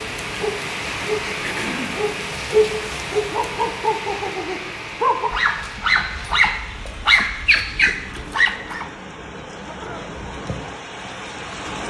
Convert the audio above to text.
(no speech)